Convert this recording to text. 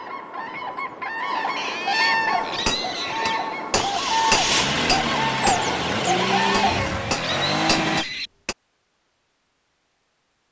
(no speech)